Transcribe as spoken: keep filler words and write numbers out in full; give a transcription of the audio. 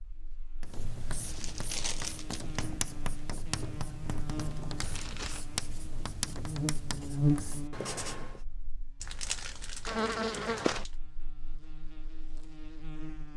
(no speech)